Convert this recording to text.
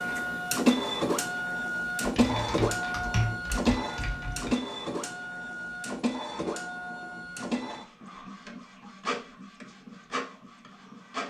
(no speech)